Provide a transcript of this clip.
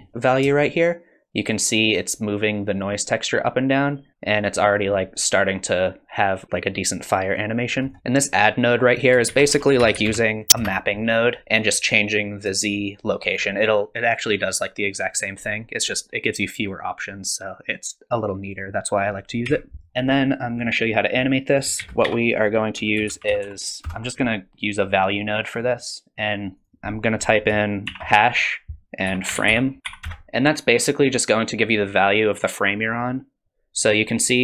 value right here, you can see it's moving the noise texture up and down, and it's already like starting to have like a decent fire animation. And this add node right here is basically like using a mapping node and just changing the Z location. It actually does like the exact same thing. It's just, it gives you fewer options, so it's a little neater. That's why I like to use it. And then I'm going to show you how to animate this. What we are going to use is, I'm just going to use a value node for this, and I'm going to type in hash and frame. And that's basically just going to give you the value of the frame you're on. So you can see